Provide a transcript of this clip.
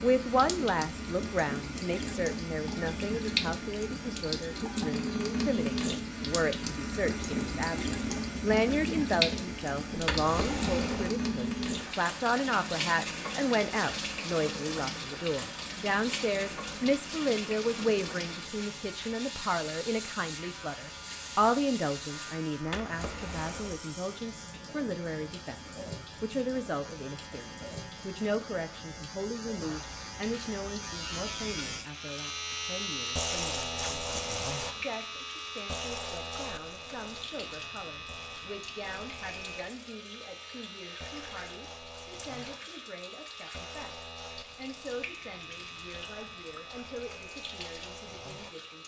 With one last look round to make certain there was nothing of the calculated disorder of his room to incriminate him were it to be searched in his absence, Lanyard enveloped himself in a long full skirted coat, clapped on an opera hat, and went out, noisily locking the door. Downstairs Miss Belinda was wavering between the kitchen and the parlour in a kindly flutter. All the indulgence I need now ask for Basil is indulgence for literary defects, which are the result of inexperience, which no correction can wholly remove, and which no one sees more plainly after a lapse of 10 years than one can. Just a substantial silk gown of some sober colour, which gown having done duty at 2 years too hardy, descended to the grade of second best, and so descended year by year until it disappeared into the dim distance